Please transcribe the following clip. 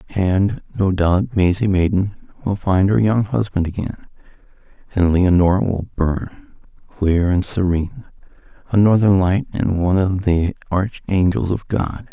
and no doubt Maisie Maiden will find her young husband again, and Leonora will burn, clear and serene, a northern light and one of the archangels of God.